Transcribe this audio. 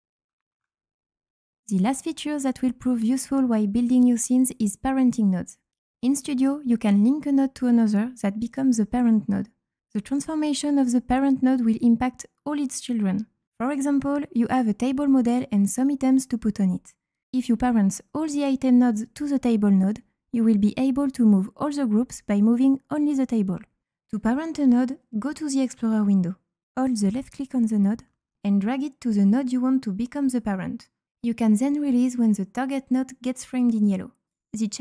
The last feature that will prove useful while building new scenes is parenting nodes. In Studio, you can link a node to another that becomes the parent node. The transformation of the parent node will impact all its children. For example, you have a table model and some items to put on it. If you parent all the item nodes to the table node, you will be able to move all the groups by moving only the table. To parent a node, go to the Explorer window. Hold the left click on the node and drag it to the node you want to become the parent. You can then release when the target node gets framed in yellow. The